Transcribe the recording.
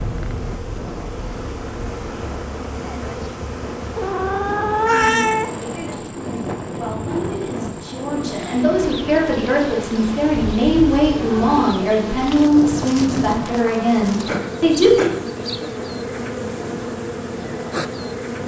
Georgia, and those who care for the Earth with sincerity may wait long ere the pendulum swings back to her again. They do.